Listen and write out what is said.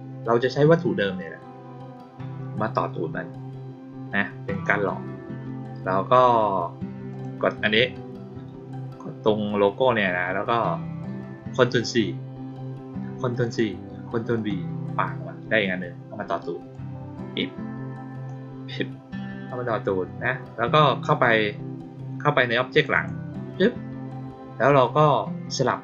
เราจะใช้วัตถุเดิมเนี่ยมาต่อตูดมันนะเป็นการหลอกแล้วก็กดอันนี้กดตรงโลโก้เนี่ยนะแล้วก็Ctrl C Ctrl C Ctrl V ปากมันได้อีกอันหนึ่งเอามาต่อตูดผิดเอามาต่อตูดนะแล้วก็เข้าไปในอ็อบเจกต์หลังปึ๊บแล้วเราก็สลับ